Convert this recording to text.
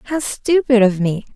How stupid of me!